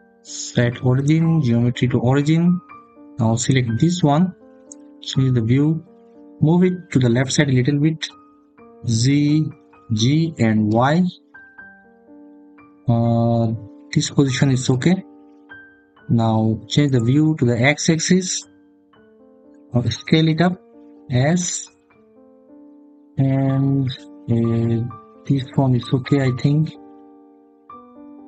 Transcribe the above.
Set origin, geometry to origin. Now select this one, change the view, move it to the left side a little bit, Z, G and Y. This position is okay. Now change the view to the x-axis, scale it up S, and this one is okay, I think.